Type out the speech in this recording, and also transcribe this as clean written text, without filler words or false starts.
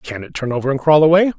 Can it turn over and crawl away?